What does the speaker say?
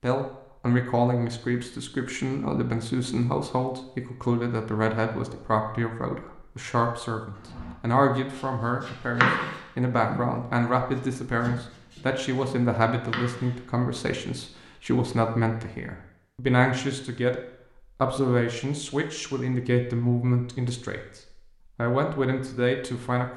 Bill, on recalling Miss Greaves' description of the Bensusan household, he concluded that the redhead was the property of Rhoda, a sharp servant, and argued from her appearance in the background and rapid disappearance that she was in the habit of listening to conversations she was not meant to hear. He'd been anxious to get observations which would indicate the movement in the strait. I went with him today to find a